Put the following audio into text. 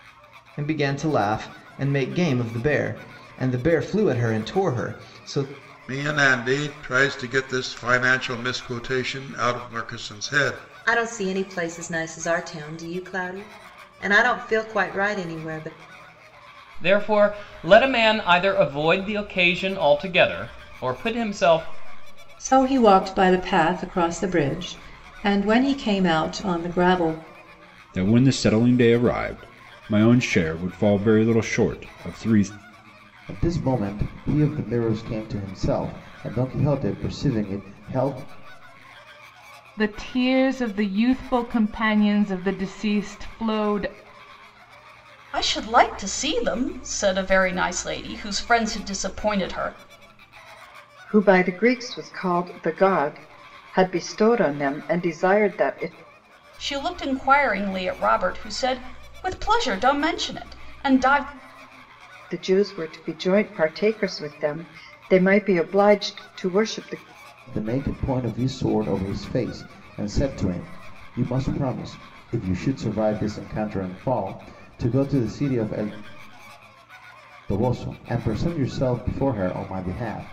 and began to laugh and make game of the bear, and the bear flew at her and tore her. So me and Andy tries to get this financial misquotation out of Murchison's head. I don't see any place as nice as our town, do you, Cloudy? And I don't feel quite right anywhere but... Therefore, let a man either avoid the occasion altogether, or put himself... So he walked by the path across the bridge, and when he came out on the gravel... That when the settling day arrived, my own share would fall very little short of 3. At this moment, he of the mirrors came to himself, and Don Quixote, perceiving it, held the tears of the youthful companions of the deceased flowed. I should like to see them, said a very nice lady, whose friends had disappointed her, who by the Greeks was called the god, had bestowed on them, and desired that it... She looked inquiringly at Robert, who said, with pleasure, don't mention it, and dived... The Jews were to be joint partakers with them, they might be obliged to worship the naked point of his sword over his face, and said to him, you must promise, if you should survive this encounter and fall, to go to the city of El Toboso, and present yourself before her on my behalf.